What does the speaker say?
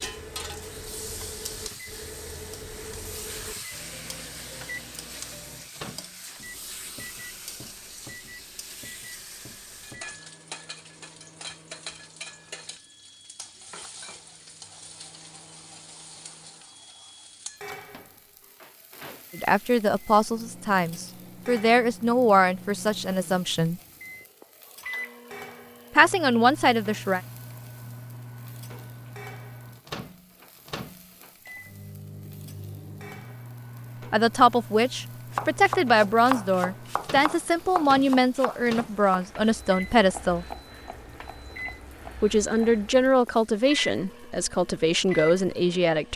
After the apostles' times, for there is no warrant for such an assumption. Passing on one side of the shrine, at the top of which, protected by a bronze door, stands a simple monumental urn of bronze on a stone pedestal, which is under general cultivation, as cultivation goes in Asiatic